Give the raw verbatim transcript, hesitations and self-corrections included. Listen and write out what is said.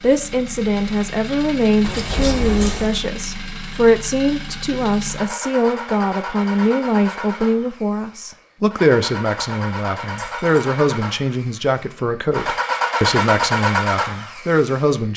This incident has ever remained peculiarly precious, for it seemed to us a seal of God upon the new life opening before us. "Look there," said Maximilian, laughing. "There is her husband changing his jacket for a coat," said Maximilian, laughing. "There is her husband